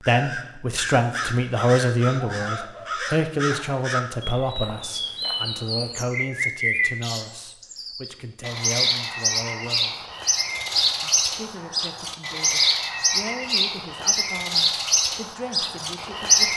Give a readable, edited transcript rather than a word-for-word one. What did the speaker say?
Then, with strength to meet the horrors of the underworld, Hercules travelled on to Peloponnesus and to the Laconian city of Taenarus, which contained the opening to the lower world. Thither appeared the King David, wearing neither his other garments, the dress in which it was